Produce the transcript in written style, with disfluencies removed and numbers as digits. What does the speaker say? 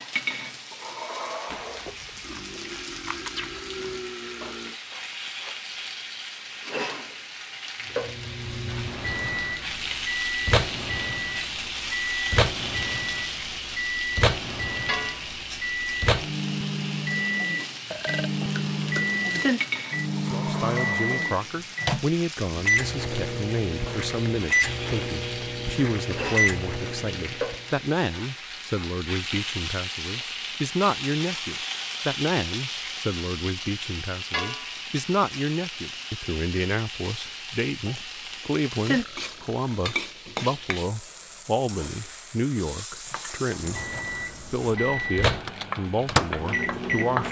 Styled Jimmy Crocker? When he had gone, Mrs. Kett remained for some minutes thinking. She was aflame with excitement. "That man," said Lord Wisbeach impassively, "is not your nephew." "That man," said Lord Wisbeach impassively, "is not your nephew." "Through Indianapolis, Dayton, Cleveland, Columbus, Buffalo, Albany, New York, Trenton, Philadelphia, and Baltimore, to Washington."